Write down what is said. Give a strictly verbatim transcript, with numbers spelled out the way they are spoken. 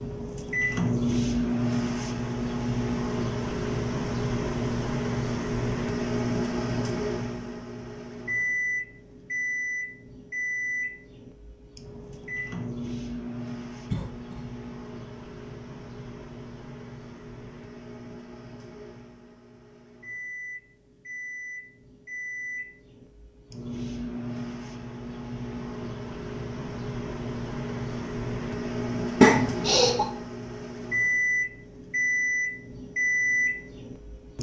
(no speech)